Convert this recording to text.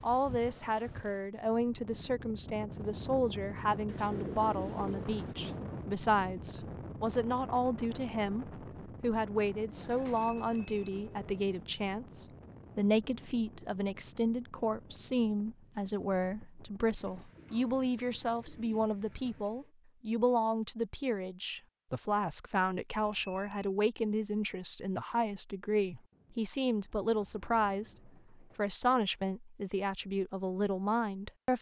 All this had occurred owing to the circumstance of a soldier having found a bottle on the beach. Besides, was it not all due to him, who had waited so long on duty at the gate of chance? The naked feet of an extended corpse seemed, as it were, to bristle. You believe yourself to be one of the people. You belong to the peerage. The flask found at Calshor had awakened his interest in the highest degree. He seemed but little surprised, for astonishment is the attribute of a little mind.